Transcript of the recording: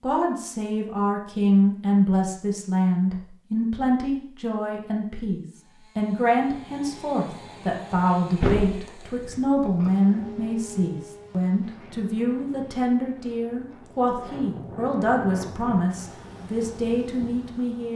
God save our King, and bless this land in plenty, joy, and peace, and grant henceforth that foul debate 'twixt noble men may cease. Went to view the tender deer, quoth he, Earl Douglas promised this day to meet me here.